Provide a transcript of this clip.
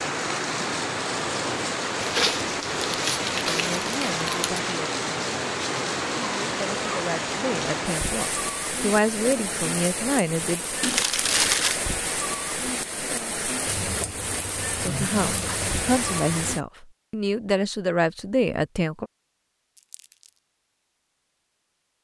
He was waiting for me at 9. It did. Dr. Howe, hunting by himself. He knew that I should arrive today at 10 o'clock.